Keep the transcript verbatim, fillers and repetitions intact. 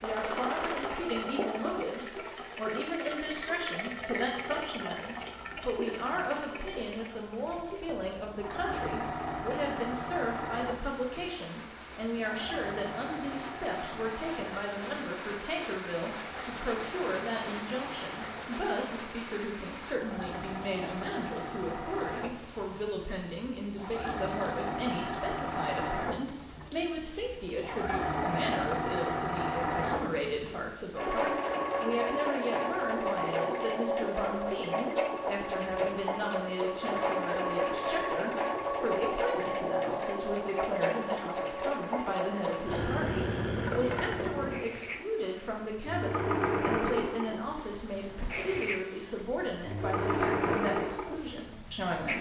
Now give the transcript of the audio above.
They are far from imputing evil motives, or even indiscretion, to that functionary, but we are of opinion that the moral feeling of the country would have been served by the publication, and we are sure that undue steps were taken by the member for Tankerville to procure that injunction. But the speaker who can certainly be made amenable to authority for vilipending in debate the heart of any specified opponent may with safety attribute the manner of ill to the agglomerated hearts of all. We have never yet learned why it is that Mister Bonteen, after having been nominated Chancellor of the Exchequer, for the appointment to that office was declared in the House of Commons by the head of his party, was afterwards excluded from the cabinet and placed in an office made peculiarly subordinate by the fact of that exclusion, showing that